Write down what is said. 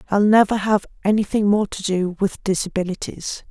I'll never have anything more to do with disabilities.